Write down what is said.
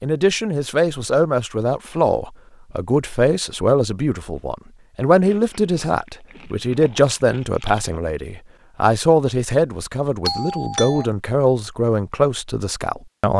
In addition, his face was almost without flaw, a good face as well as a beautiful one. And when he lifted his hat, which he did just then to a passing lady, I saw that his head was covered with little golden curls growing close to the scalp.